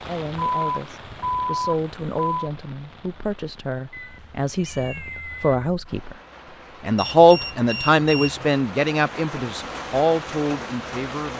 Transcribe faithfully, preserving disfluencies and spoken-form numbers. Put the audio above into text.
Ellen, the eldest, was sold to an old gentleman, who purchased her, as he said, for a housekeeper. And the halt and the time they would spend getting up impetus all told in favor of